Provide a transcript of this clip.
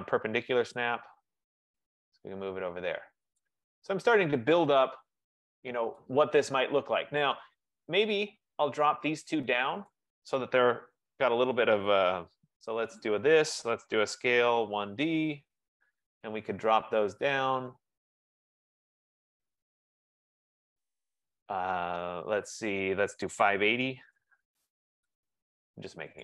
perpendicular snap. So we can move it over there. So I'm starting to build up, you know, what this might look like. Now, maybe I'll drop these two down so that they're got a little bit of, so let's do this, let's do a scale 1D, and we could drop those down. Let's see, let's do 580. I'm just making